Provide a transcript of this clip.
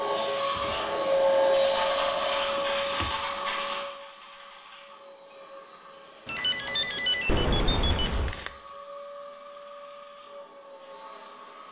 (no speech)